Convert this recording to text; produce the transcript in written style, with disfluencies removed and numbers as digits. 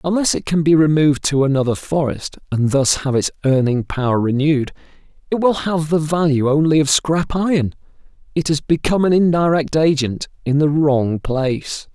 Unless it can be removed to another forest and thus have its earning power renewed, it will have the value only of scrap iron. It has become an indirect agent in the wrong place.